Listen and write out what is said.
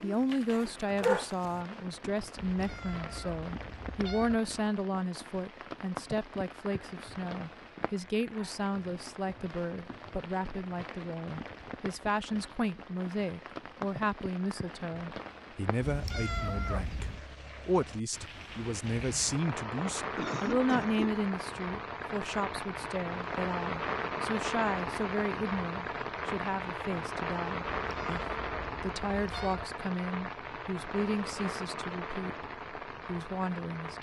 The only ghost I ever saw was dressed in Mechlin sew. He wore no sandal on his foot, and stepped like flakes of snow. His gait was soundless like the bird, but rapid like the roe. His fashions quaint, mosaic, or haply mistletoe. He never ate nor drank, or at least he was never seen to do so. I will not name it in the street, for shops would stare, that I, so shy, so very ignorant, should have the face to die. The tired flocks come in, whose bleating ceases to repeat, whose wandering is